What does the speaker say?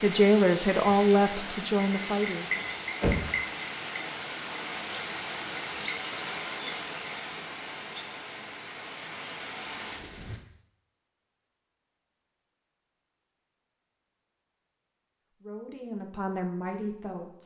The jailers had all left to join the fighters. Rode in upon their mighty thoughts.